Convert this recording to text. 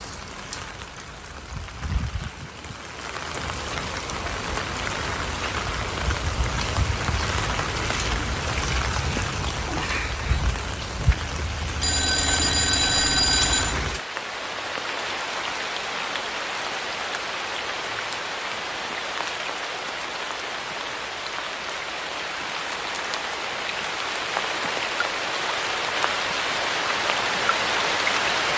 (no speech)